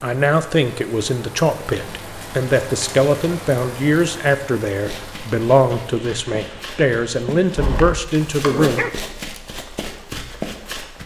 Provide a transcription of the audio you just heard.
I now think it was in the chalk pit, and that the skeleton found years after there belonged to this man. Stairs, and Linton burst into the room.